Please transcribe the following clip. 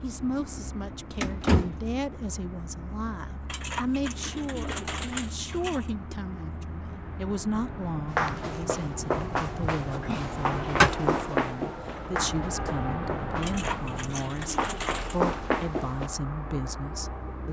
He's most as much caretaker dead as he was alive. I made sure he'd come after me." It was not long after this incident with the widow confided to a friend that she was coming to depend upon Morris for advice in her business.